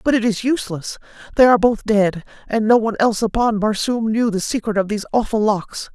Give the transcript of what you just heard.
But it is useless. They are both dead, and no one else upon Barsoom knew the secret of these awful locks.